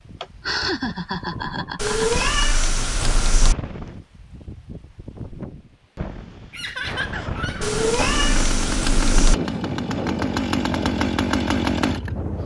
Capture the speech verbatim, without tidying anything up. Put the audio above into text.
(no speech)